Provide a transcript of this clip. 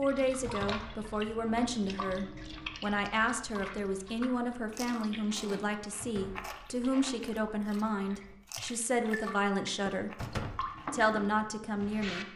4 days ago, before you were mentioned to her, when I asked her if there was anyone of her family whom she would like to see, to whom she could open her mind, she said with a violent shudder, "Tell them not to come near me.